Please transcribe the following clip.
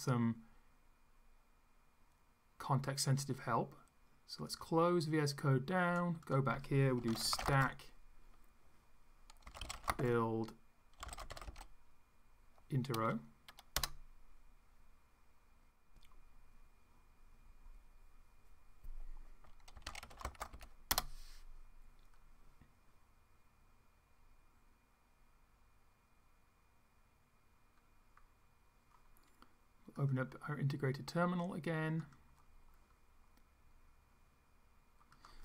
some context-sensitive help. So let's close VS Code down, go back here, we'll do stack build interrow. We'll open up our integrated terminal again.